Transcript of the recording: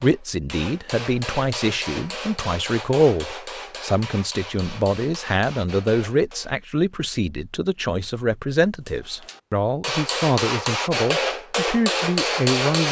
Writs, indeed, had been twice issued and twice recalled. Some constituent bodies had, under those writs, actually proceeded to the choice of representatives. All, whose father is in trouble, appears to be a rising